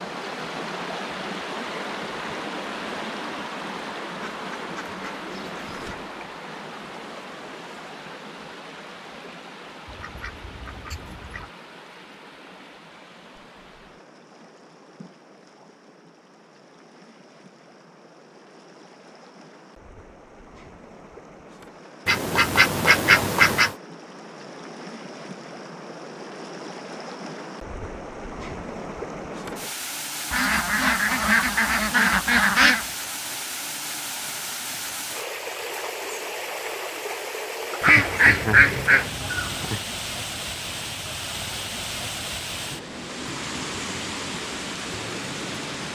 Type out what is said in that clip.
(no speech)